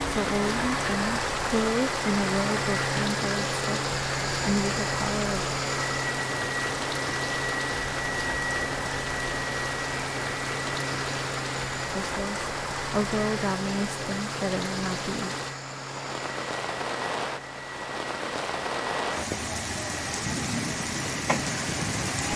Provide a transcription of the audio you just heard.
So old and who live in a world with uncolored stuff and with the power of although Japanese think that it will not be.